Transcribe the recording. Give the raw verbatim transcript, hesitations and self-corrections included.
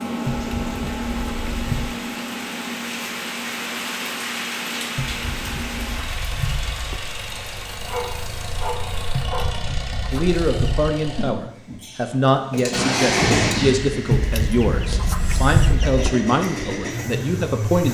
The leader of the party in power hath not yet suggested it be as difficult as yours. I am compelled to remind the public that you have appointed